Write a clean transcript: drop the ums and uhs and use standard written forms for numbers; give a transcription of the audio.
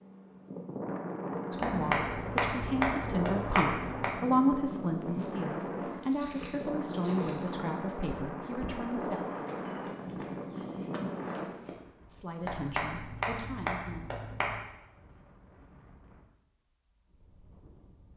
stone wall, which contained his timber of punk, along with his flint and steel, and after carefully stowing away the scrap of paper, he returned the sack. Slight attention, at times no.